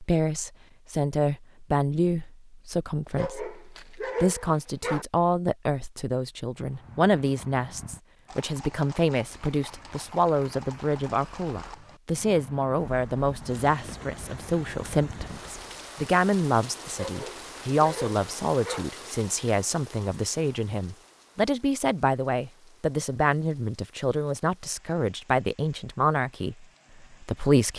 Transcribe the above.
Paris, center, banlieue, circumference. This constitutes all the earth to those children. One of these nests, which has become famous, produced the swallows of the bridge of Arcola. This is, moreover, the most disastrous of social symptoms. The gamin loves the city. He also loves solitude, since he has something of the sage in him. Let it be said, by the way, that this abandonment of children was not discouraged by the ancient monarchy. The police